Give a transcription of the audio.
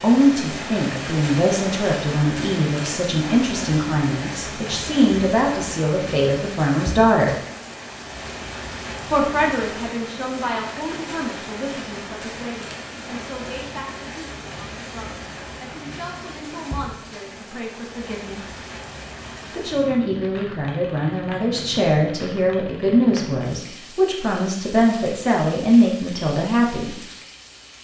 Only to think of being thus interrupted on the eve of such an interesting climax, which seemed about to seal the fate of the farmer's daughter. For Frederick had been shown by a holy hermit the wickedness of his ways, and so gave back the peace on his throne, as himself was in no monastery to pray for forgiveness. The children eagerly crowded round their mother's chair to hear what the good news was, which promised to benefit Sally and make Matilda happy.